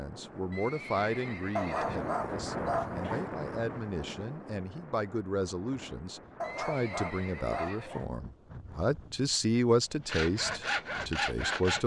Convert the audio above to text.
were mortified and grieved at this, and they by admonition, and he by good resolutions, tried to bring about a reform. But to see was to taste was to